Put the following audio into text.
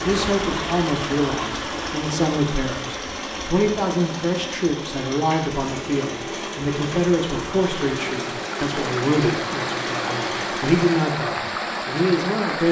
This hope was almost realized when the sun was bare. 20,000 fresh troops had arrived upon the field, and the Confederates were forced to retreat. That's what we wounded Mr. Calhoun, but he did not die, and he is not buried